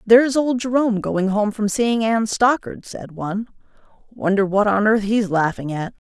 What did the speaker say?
"There's old Jerome going home from seeing Ann Stockard," said one. "Wonder what on earth he's laughing at."